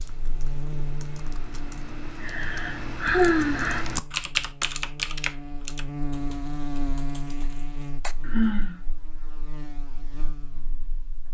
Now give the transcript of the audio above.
(no speech)